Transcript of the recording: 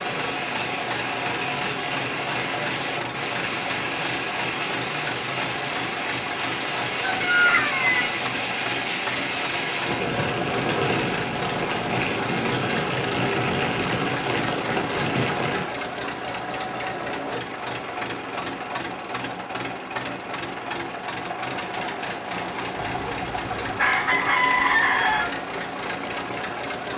(no speech)